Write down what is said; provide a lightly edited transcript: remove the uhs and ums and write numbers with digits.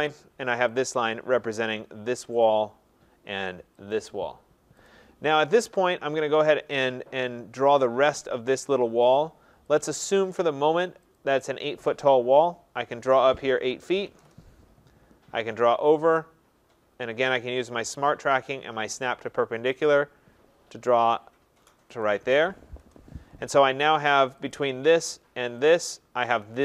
and I have this line representing this wall and this wall. Now at this point I'm going to go ahead and draw the rest of this little wall. Let's assume for the moment that's an 8-foot tall wall. I can draw up here 8 feet. I can draw over, and again I can use my smart tracking and my snap to perpendicular to draw to right there. And so I now have between this and this, I have this